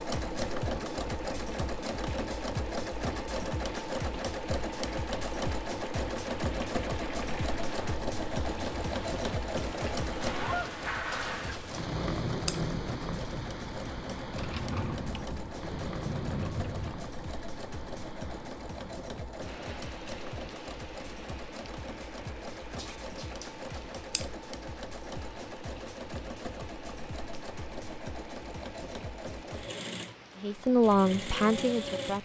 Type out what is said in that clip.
Hasten along, panting until breath